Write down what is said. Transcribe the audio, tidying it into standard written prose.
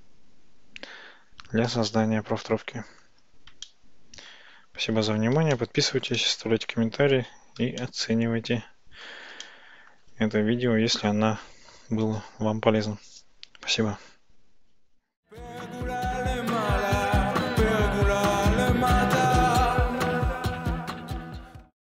для создания профтровки. Спасибо за внимание. Подписывайтесь, оставляйте комментарии и оценивайте это видео, если оно было вам полезно. Спасибо.